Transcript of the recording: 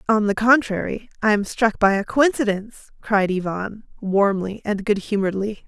On the contrary, I am struck by a coincidence, cried Ivan, warmly and good-humouredly.